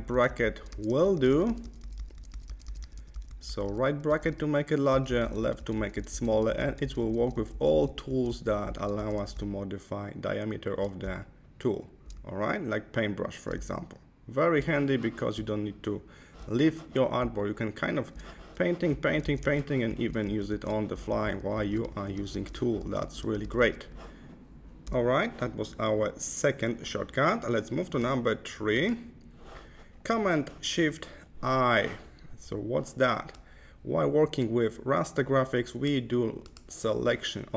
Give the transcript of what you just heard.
bracket will do. So right bracket to make it larger, left to make it smaller, and it will work with all tools that allow us to modify diameter of the tool. All right, like paintbrush, for example. Very handy because you don't need to leave your artboard. You can kind of painting, and even use it on the fly while you are using tool. That's really great. All right, that was our second shortcut. Let's move to number 3. Command Shift I. So what's that? While working with raster graphics, we do selection